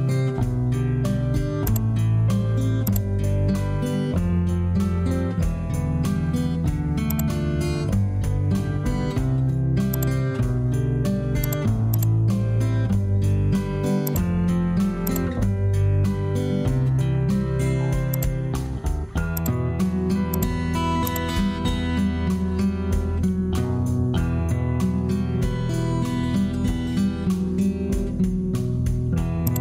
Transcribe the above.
(no speech)